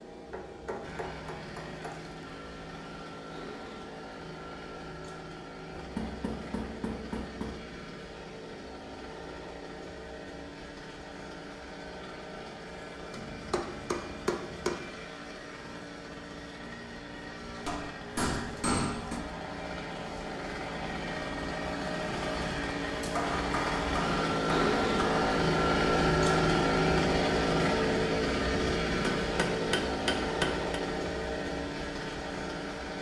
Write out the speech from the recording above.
(no speech)